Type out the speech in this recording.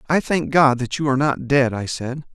"I thank God that you are not dead," I said.